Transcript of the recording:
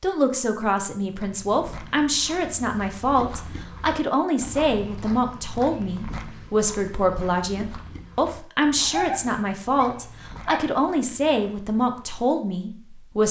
"Don't look so cross at me, Prince Wolf. I'm sure it's not my fault. I could only say what the monk told me," whispered poor Pelagia.